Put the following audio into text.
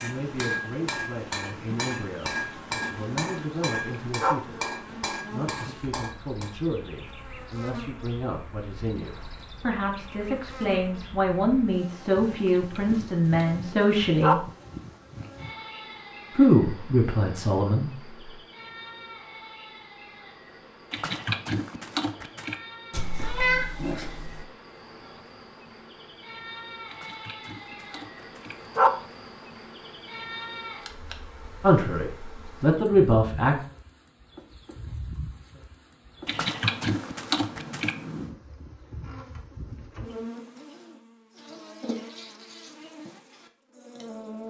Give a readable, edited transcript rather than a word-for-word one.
It may be a great pleasure in embryo, which will never develop into a fetus, not to speak of full maturity, unless you bring out what is in you. Perhaps this explains why one meets so few Princeton men socially. True, replied Solomon. Contrary, let the rebuff act.